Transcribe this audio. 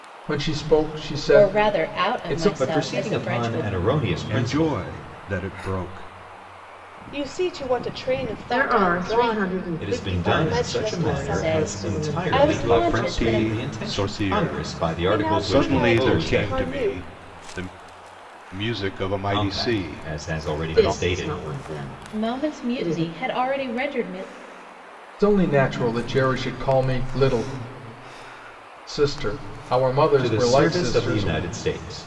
When she spoke, she said, or rather out of myself, but proceeding upon an erroneous principle. Enjoy that it broke. You see to want a train of thought. There are 350. It has been done in such a manner as entirely to affront the Congress by the articles. Suddenly there came to me the music of a mighty sea, as has already been stated. A moment's mutiny had already rendered me. It's only natural that Jerry should call me little sister. Our mothers were like sisters. To the service of the United States.